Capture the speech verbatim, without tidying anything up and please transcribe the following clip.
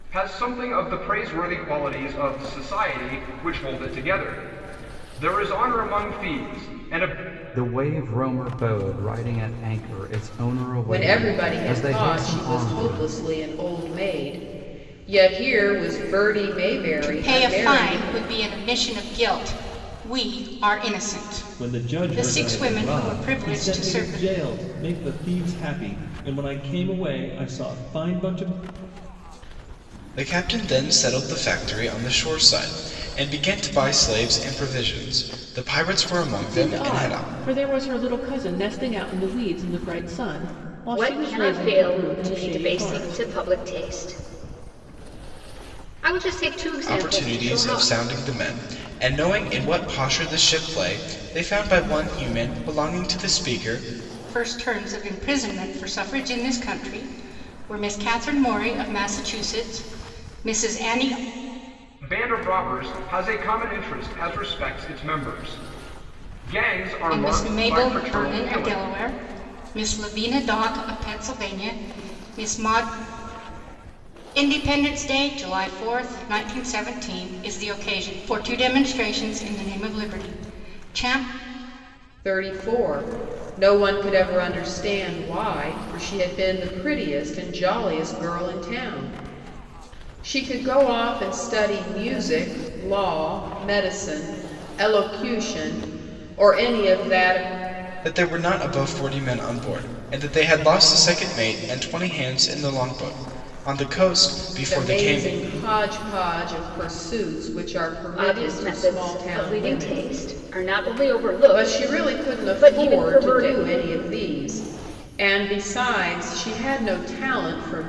has something of the praiseworthy qualities of society which hold it together. There is honor among thieves, and a... The wave roamer bowed, riding at anchor, its owner away. When everybody had thought she was hopelessly an old maid, yet here was Bertie Mayberry. To pay a fine would be an admission of guilt. We are innocent. When the judge the six women who were privileged to serve in jail, make the thieves happy. And when I came away, I saw a fine bunch of... The captain then settled the factory on the shore side, and began to buy slaves and provisions. The pirates were among them and had odd, for there was her little cousin nesting out in the weeds in the bright sun, while what she was raising fail to be debasing to public taste. I will just take two examples. Opportunities of sounding the men, and knowing in what posture the ship lay, they found by one human belonging to the speaker first terms of imprisonment for suffrage in this country were Miss Catherine Morey of Massachusetts, Missus Annie. A band of robbers has a common interest as respects its members. Gangs are and marked Miss Mabel by Vernon of Delaware, Miss Lavina Dock of Pennsylvania, Miss Maud. Independence Day, July fourth, nineteen seventeen, is the occasion for two demonstrations in the name of liberty. Champ. thirty-four. No one could ever understand why, for she had been the prettiest and jolliest girl in town. She could go off and study music, law, medicine, elocution, or any of that. That there were not above forty men on board, and that they had lost the second mate and twenty hands in the longboat. On the coast, before they came in. Amazing hodgepodge of pursuits which are permitted to small town women. Taste are not only overlooked, but she really couldn't afford to do any of these. And besides, she had no talent for